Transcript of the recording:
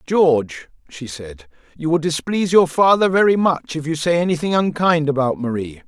"George," she said, "you will displease your father very much if you say anything unkind about Marie.